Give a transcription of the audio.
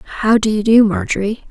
How do you do, Marjorie?